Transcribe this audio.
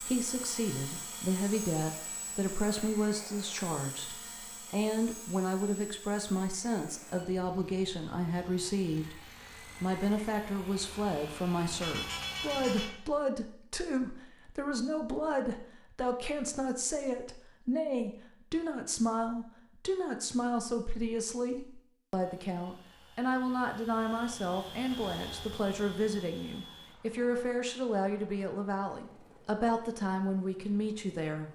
He succeeded. The heavy debt that oppressed me was discharged, and when I would have expressed my sense of the obligation I had received, my benefactor was fled from my search. Blood, blood, too! There is no blood! Thou canst not say it! Nay, do not smile! Do not smile so piteously, replied the Count, and I will not deny myself and Blanche the pleasure of visiting you, if your affairs should allow you to be at La Vallée, about the time when we can meet you there.